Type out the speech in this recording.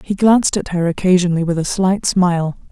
He glanced at her occasionally with a slight smile,